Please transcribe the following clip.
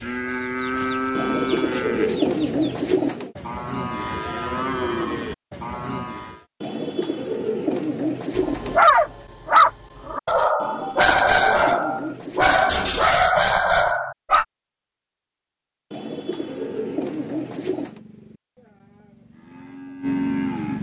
(no speech)